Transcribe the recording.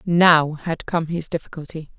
Now had come his difficulty.